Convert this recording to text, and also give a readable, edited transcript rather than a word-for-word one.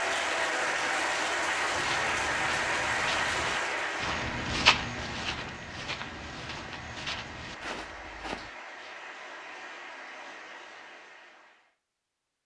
(no speech)